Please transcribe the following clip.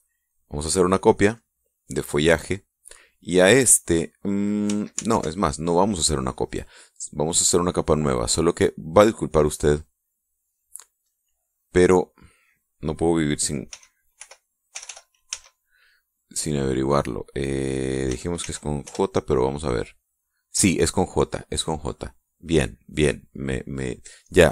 Vamos a hacer una copia de follaje. Y a este, no, es más, no vamos a hacer una copia. Vamos a hacer una capa nueva, solo que va a disculpar usted. Pero no puedo vivir sin averiguarlo. Dijimos que es con J, pero vamos a ver. Sí, es con J, es con J. Bien, bien, ya,